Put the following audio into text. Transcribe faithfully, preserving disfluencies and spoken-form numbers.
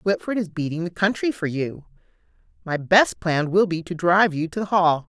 Whitford is beating the country for you. My best plan will be to drive you to the hall.